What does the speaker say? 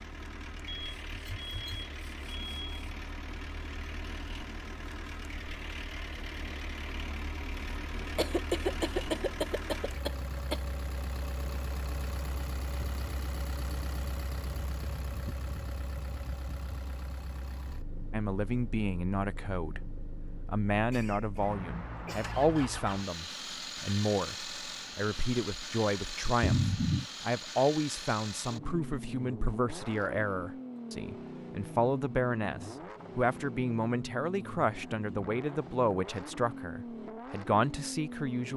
I am a living being and not a code. A man and not a volume. I have always found them. And more. I repeat it with joy, with triumph. I have always found some proof of human perversity or error. And followed the Baroness, who after being momentarily crushed under the weight of the blow which had struck her, had gone to seek her usual